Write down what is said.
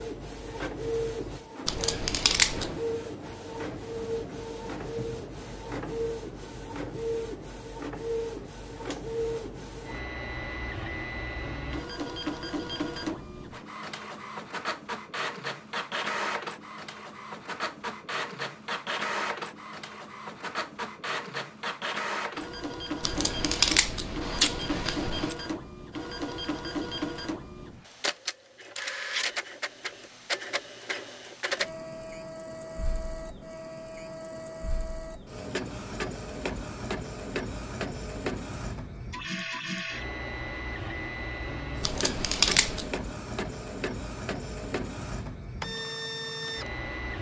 (no speech)